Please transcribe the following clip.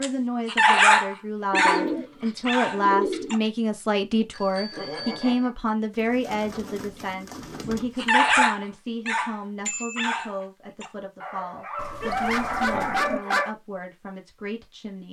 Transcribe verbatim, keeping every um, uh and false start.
The noise of the water grew louder, until at last, making a slight detour, he came upon the very edge of the descent, where he could look down and see his home nestled in the cove at the foot of the fall, the blue smoke curling upward from its great chimney.